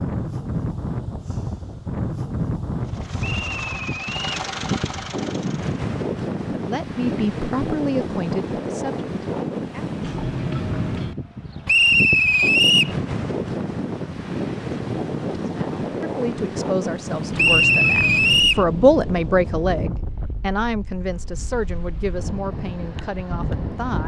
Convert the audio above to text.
Let me be properly acquainted with the subject. Carefully to expose ourselves to worse than that. For a bullet may break a leg, and I am convinced a surgeon would give us more pain in cutting off a thigh